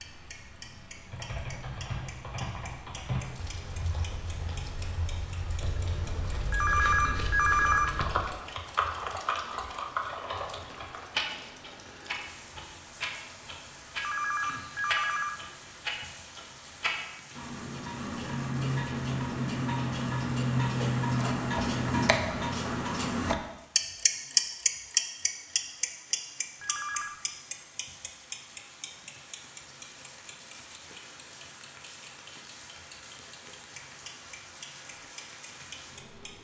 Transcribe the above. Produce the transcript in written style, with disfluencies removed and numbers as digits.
(no speech)